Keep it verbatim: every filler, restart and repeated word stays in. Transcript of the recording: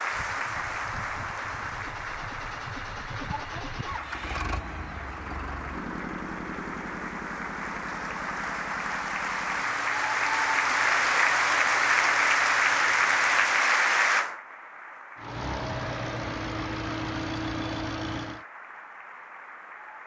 (no speech)